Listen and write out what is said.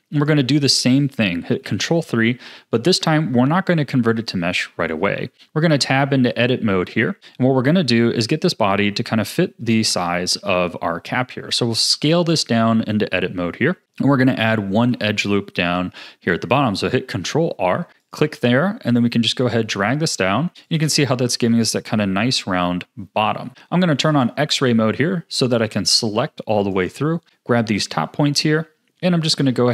We're going to do the same thing, hit Control-3, but this time we're not going to convert it to mesh right away. We're going to tab into edit mode here. And what we're going to do is get this body to kind of fit the size of our cap here. So we'll scale this down into edit mode here. And we're going to add one edge loop down here at the bottom. So hit Control-R, click there, and then we can just go ahead, drag this down. You can see how that's giving us that kind of nice round bottom. I'm going to turn on X-ray mode here so that I can select all the way through, grab these top points here, and I'm just going to go ahead